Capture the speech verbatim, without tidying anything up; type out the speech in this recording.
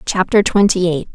Chapter twenty-eight.